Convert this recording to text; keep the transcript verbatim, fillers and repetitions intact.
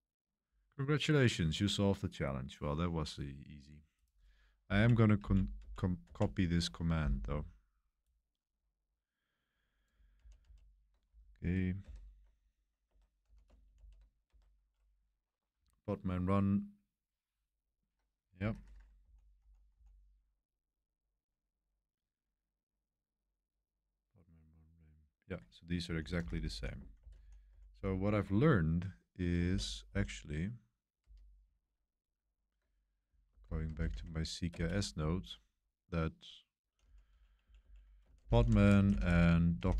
Congratulations, you solved the challenge. Well, that was easy. I am going to con com copy this command, though. Okay. Podman run. Yep. Yeah, so these are exactly the same. So what I've learned is actually going back to my C K S node that Podman and Docker